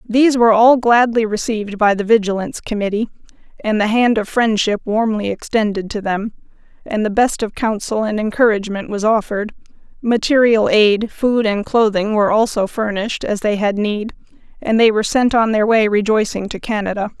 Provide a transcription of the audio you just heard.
These were all gladly received by the Vigilance Committee, and the hand of friendship warmly extended to them, and the best of counsel and encouragement was offered. Material aid, food and clothing were also furnished as they had need, and they were sent on their way rejoicing to Canada.